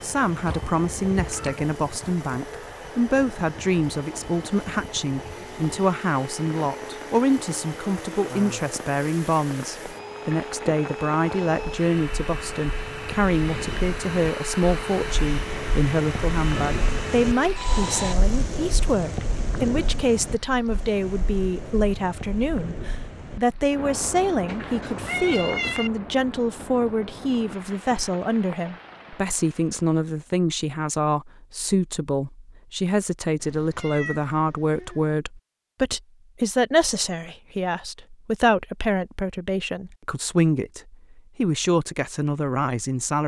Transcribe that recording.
Sam had a promising nest egg in a Boston bank, and both had dreams of its ultimate hatching into a house and lot, or into some comfortable interest-bearing bonds. The next day the bride-elect journeyed to Boston, carrying what appeared to her a small fortune in her little handbag. They might be sailing eastward, in which case the time of day would be late afternoon. That they were sailing he could feel from the gentle forward heave of the vessel under him. Bessie thinks none of the things she has are suitable. She hesitated a little over the hard-worked word. "But is that necessary?" he asked, without apparent perturbation. Could swing it. He was sure to get another rise in salary.